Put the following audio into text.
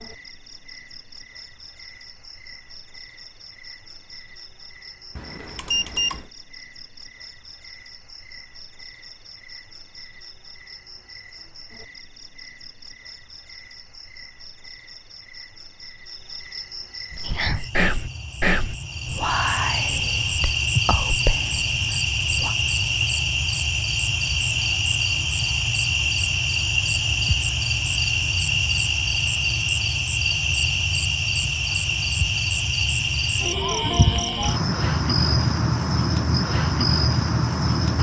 (no speech)